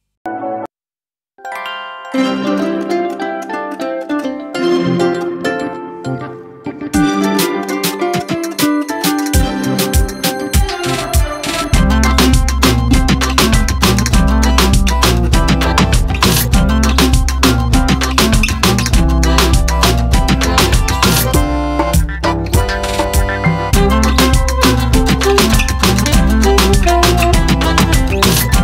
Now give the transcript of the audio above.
(no speech)